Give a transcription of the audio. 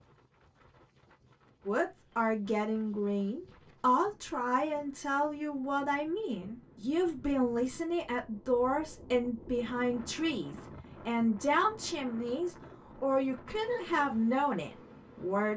Woods are getting green. I'll try and tell you what I mean. You've been listening at doors and behind trees and down chimneys, or you couldn't have known it. Word